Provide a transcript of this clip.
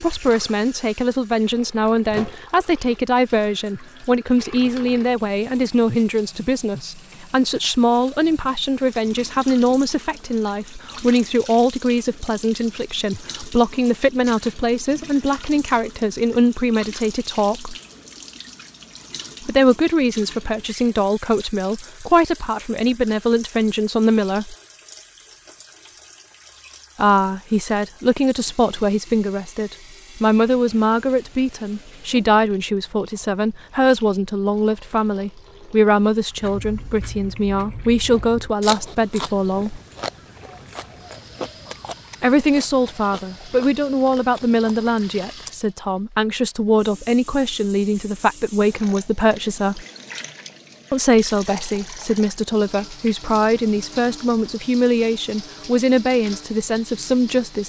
Prosperous men take a little vengeance now and then, as they take a diversion, when it comes easily in their way and is no hindrance to business. And such small, unimpassioned revenges have an enormous effect in life, running through all degrees of pleasant infliction, blocking the fit men out of places and blackening characters in unpremeditated talk. But there were good reasons for purchasing Dorlcote Mill, quite apart from any benevolent vengeance on the miller. "Ah," he said, looking at a spot where his finger rested. "My mother was Margaret Beeton. She died when she was 47. Hers wasn't a long-lived family. We're our mother's children, Britty and me are. We shall go to our last bed before long." "Everything is sold, father, but we don't know all about the mill and the land yet," said Tom, anxious to ward off any question leading to the fact that Wakem was the purchaser. "Don't say so, Bessie," said Mr. Tulliver, whose pride in these first moments of humiliation was in abeyance to the sense of some justice